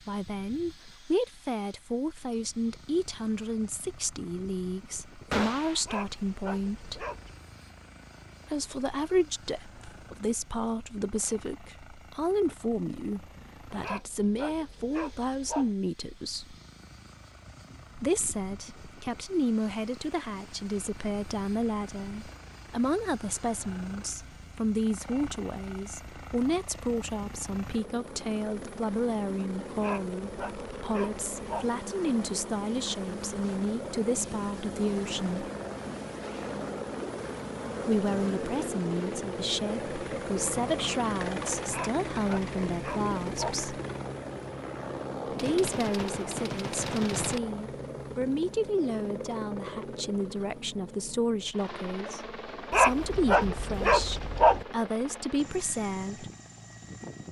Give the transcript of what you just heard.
By then, we had fared 4,860 leagues from our starting point. As for the average depth of this part of the Pacific, I'll inform you that it's a mere 4,000 meters. This said, Captain Nemo headed to the hatch and disappeared down the ladder. Among other specimens from these waterways, our nets brought up some peacock-tailed flammarian coral, polyps flattened into stylish shapes and unique to this part of the ocean. We were in the presence of a ship whose severed shrouds still hung from their clasps. These various exhibits from the sea were immediately lowered down the hatch in the direction of the storage lockers, some to be eaten fresh, others to be preserved.